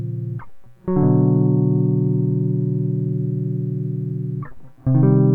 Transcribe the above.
(no speech)